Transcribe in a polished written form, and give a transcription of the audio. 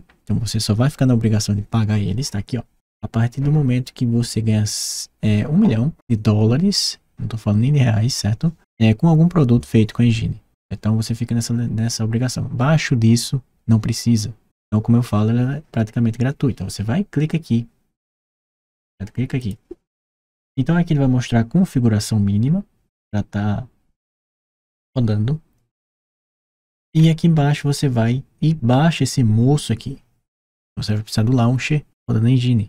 Então você só vai ficar na obrigação de pagar eles, tá aqui, ó, a partir do momento que você ganha $1 milhão, não tô falando nem de reais, certo? Com algum produto feito com a engine. Então você fica nessa obrigação. Abaixo disso, não precisa. Então, como eu falo, ela é praticamente gratuita. Você vai e clica aqui. Clica aqui. Então aqui ele vai mostrar a configuração mínima para estar rodando. E aqui embaixo você vai e baixa esse moço aqui. Você vai precisar do launcher rodando a engine.